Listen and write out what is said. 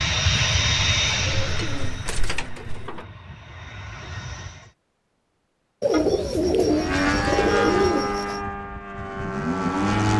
(no speech)